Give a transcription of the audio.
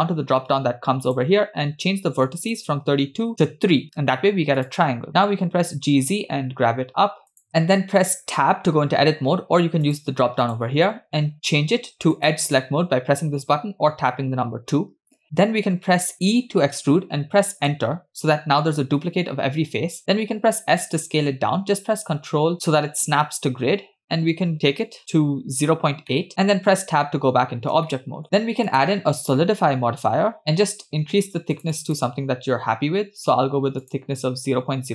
onto the drop down that comes over here and change the vertices from 32 to 3. And that way we get a triangle. Now we can press GZ and grab it up. And then press tab to go into edit mode, or you can use the drop down over here and change it to edge select mode by pressing this button or tapping the number 2. Then we can press E to extrude and press enter so that now there's a duplicate of every face. Then we can press S to scale it down. Just press Ctrl so that it snaps to grid. And we can take it to 0.8 and then press tab to go back into object mode. Then we can add in a solidify modifier and just increase the thickness to something that you're happy with. So I'll go with the thickness of 0.0.